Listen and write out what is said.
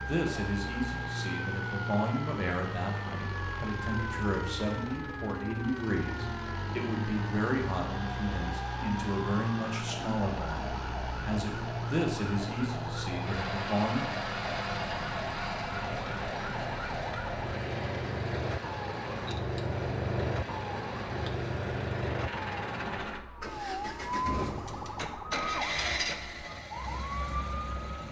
This, it is easy to see that if a volume of air at that height had a temperature of 70 or 80 degrees, it would be very hot when condensed into a very much smaller volume. This, it is easy to see that if a volume